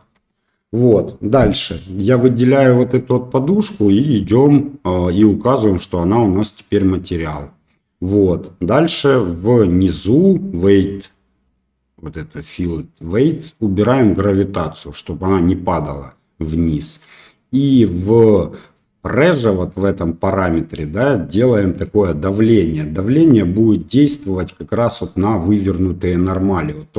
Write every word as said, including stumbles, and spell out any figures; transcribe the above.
Вот, дальше я выделяю вот эту вот подушку и идем э, и указываем, что она у нас теперь материал. Вот, дальше внизу weight, вот это field weights, убираем гравитацию, чтобы она не падала вниз. И в pressure, вот в этом параметре, да, делаем такое давление. Давление будет действовать как раз вот на вывернутые нормали. Вот